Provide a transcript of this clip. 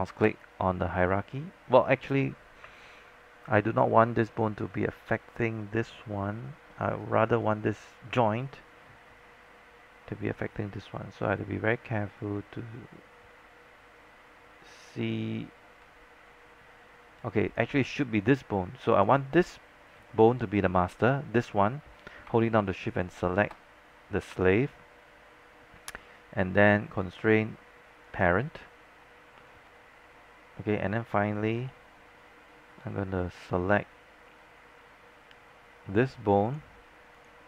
mouse click on the hierarchy. Well, actually, I do not want this bone to be affecting this one. I rather want this joint to be affecting this one. So I have to be very careful to see. Okay, actually it should be this bone. So I want this bone to be the master. This one, holding down the shift and select the slave. And then constrain parent. Okay, and then finally I'm going to select this bone